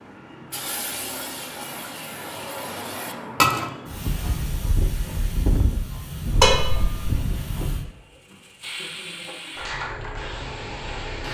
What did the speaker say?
(no speech)